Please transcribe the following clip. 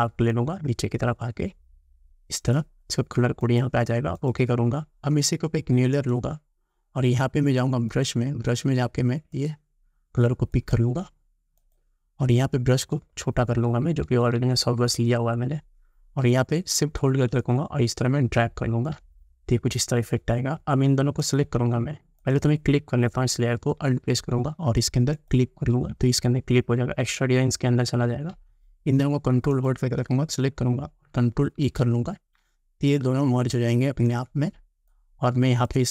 Arc ले लूँगा, नीचे की तरफ आके इस तरह इसका कलर कोड यहाँ पे आ जाएगा। ओके करूँगा। अब इसी को एक न्यू लेयर लूँगा और यहाँ पे मैं जाऊँगा ब्रश में जाके मैं ये कलर को पिक कर लूँगा और यहाँ पे ब्रश को छोटा कर लूँगा मैं, जो कि ऑलरेडी सॉफ्ट ब्रश लिया हुआ है मैंने, और यहाँ पे शिफ्ट होल्ड करके रखूँगा और इस तरह मैं ड्रैग कर लूँगा। तो कुछ इस तरह इफेक्ट आएगा। अब इन दोनों को सिलेक्ट करूँगा मैं। पहले तो मैं क्लिक कर लेता हूँ इस लेयर को, अल्ट प्रेस करूँगा और इसके अंदर क्लिक कर लूँगा, तो इसके अंदर क्लिक हो जाएगा, एक्स्ट्रा डिज़ाइन इसके अंदर चला जाएगा। इन दोनों को कंट्रोल होल्ड करके रखूँगा, सिलेक्ट करूँगा, कंट्रोल ई कर लूँगा, तो ये दोनों मर्ज हो जाएंगे अपने आप में। और मैं यहाँ पे